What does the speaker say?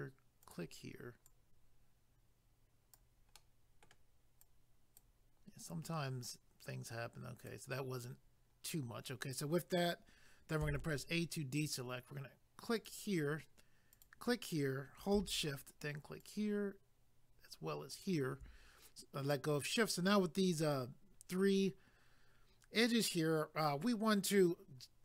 click here. Yeah, sometimes things happen. Okay, so that wasn't too much. Okay, so with that, then we're going to press A to deselect. We're going to click here, hold shift, then click here as well as here. So let go of shift. So now with these 3 edges here, we want to